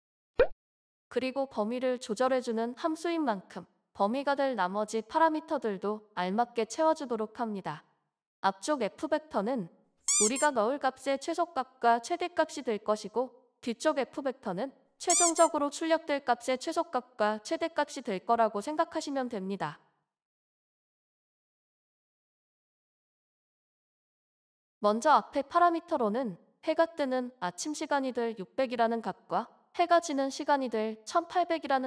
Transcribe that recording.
그리고 범위를 조절해주는 함수인 만큼 범위가 될 나머지 파라미터들도 알맞게 채워주도록 합니다. 앞쪽 F벡터는 우리가 넣을 값의 최소값과 최대값이 될 것이고, 뒤쪽 F벡터는 최종적으로 출력될 값의 최소값과 최대값이 될 거라고 생각하시면 됩니다. 먼저 앞에 파라미터로는 해가 뜨는 아침 시간이 될 600이라는 값과 해가 지는 시간이 될 1800이라는